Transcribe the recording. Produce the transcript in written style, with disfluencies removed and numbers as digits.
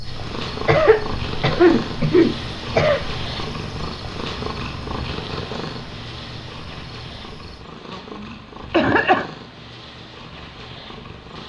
(no speech)